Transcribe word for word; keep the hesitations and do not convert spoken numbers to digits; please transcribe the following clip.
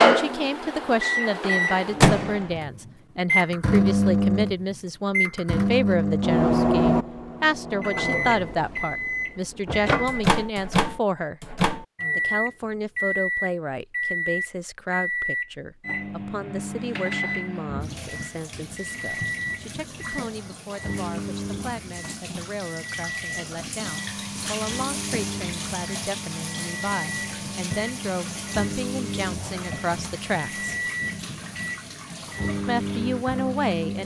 When she came to the question of the invited supper and dance, and having previously committed Missus Wilmington in favor of the general scheme, asked her what she thought of that part. Mister Jack Wilmington answered for her. The California photo playwright can base his crowd picture upon the city-worshipping mobs of San Francisco. She checked the pony before the bar which the flagman at the railroad crossing had let down, while a long freight train clattered deafeningly by, and then drove thumping and jouncing across the tracks. After you went away, and